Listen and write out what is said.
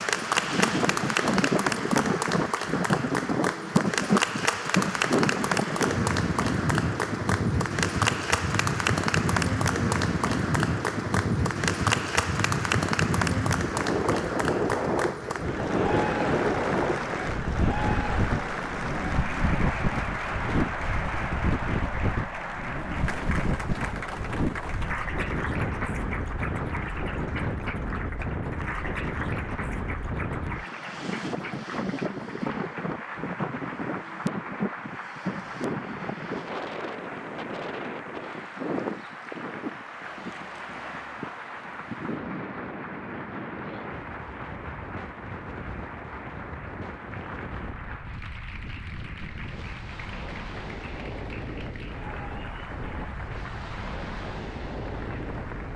(no speech)